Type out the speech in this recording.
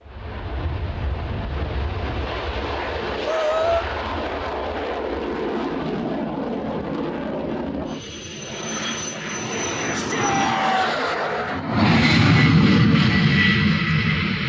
(no speech)